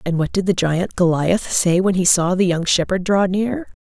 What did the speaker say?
And what did the giant Goliath say when he saw the young shepherd draw near?